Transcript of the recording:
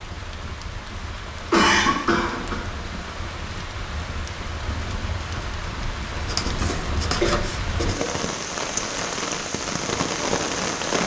(no speech)